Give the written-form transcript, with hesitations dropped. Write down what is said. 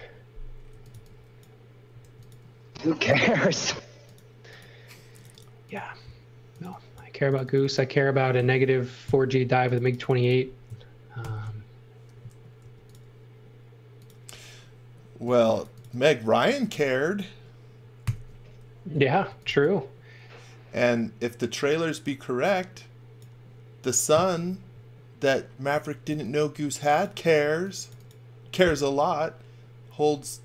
Who cares? Yeah. No, I care about Goose. I care about a negative 4G dive with the MiG-28. Well, Meg Ryan cared. Yeah, true. And if the trailers be correct, the son that Maverick didn't know Goose had cares a lot, holds